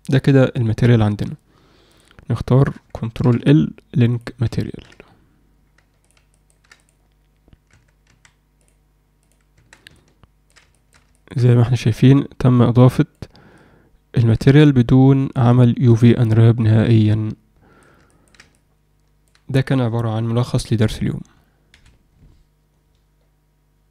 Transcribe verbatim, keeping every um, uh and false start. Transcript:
ده كده الماتيريال عندنا. نختار كنترول ال لينك ماتيريال. زي ما احنا شايفين تم اضافة الماتيريال بدون عمل يو في انراب نهائيا. ده كان عبارة عن ملخص لدرس اليوم.